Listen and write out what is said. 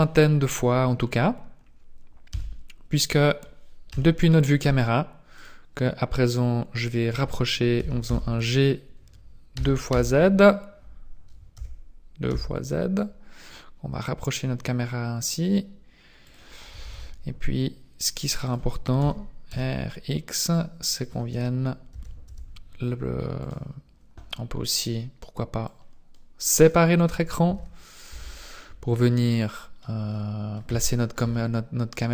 vingtaine de fois en tout cas, puisque depuis notre vue caméra, que à présent je vais rapprocher en faisant un G 2 fois Z, on va rapprocher notre caméra ainsi, et puis ce qui sera important, Rx, c'est qu'on vienne, on peut aussi, pourquoi pas, séparer notre écran pour venir placer notre caméra